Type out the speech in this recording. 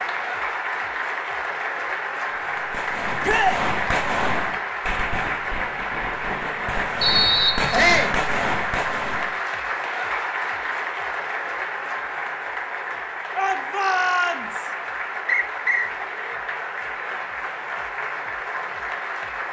Advance!